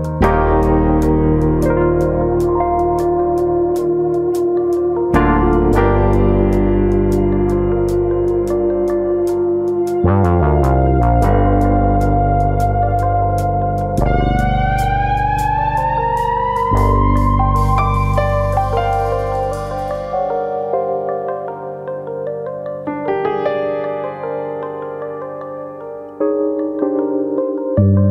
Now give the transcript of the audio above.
(no speech)